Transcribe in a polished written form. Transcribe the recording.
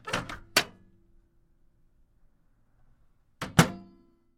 (no speech)